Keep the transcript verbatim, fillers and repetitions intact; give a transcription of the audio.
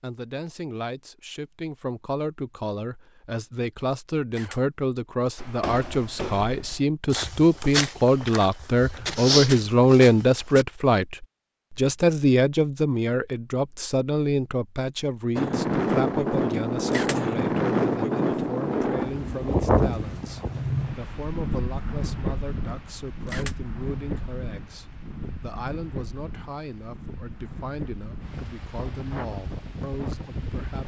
and the dancing lights shifting from color to color as they clustered and hurtled across the arch of sky seemed to stoop in cold laughter over his lonely and desperate flight. Just at the edge of the mere it dropped suddenly into a patch of reeds, the flap of again a second later with a little form trailing from its talons, the form of a luckless mother duck surprised in brooding her eggs. The island was not high enough or defined enough to be called a knoll, composed of perhaps